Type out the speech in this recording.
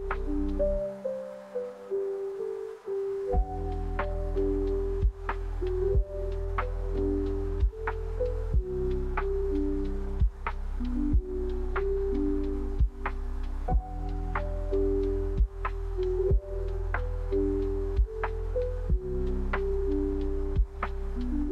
(no speech)